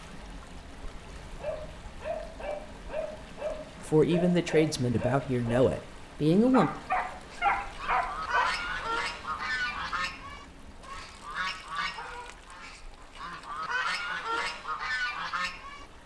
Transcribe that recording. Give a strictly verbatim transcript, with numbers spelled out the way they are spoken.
For even the tradesmen about here know it, being a woman.